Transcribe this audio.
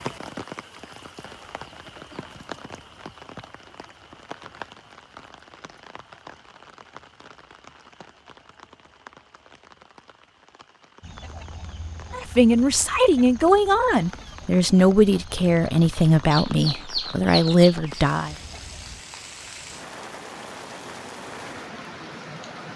And reciting and going on. There's nobody to care anything about me, whether I live or die.